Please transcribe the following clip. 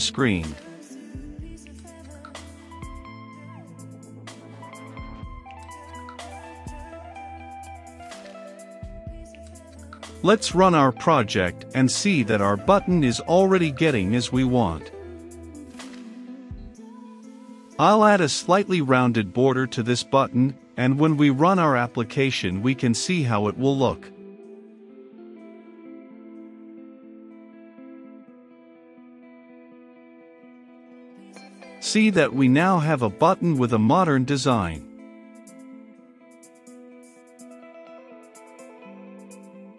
Screen. Let's run our project and see that our button is already getting as we want. I'll add a slightly rounded border to this button, and when we run our application we can see how it will look. See that we now have a button with a modern design.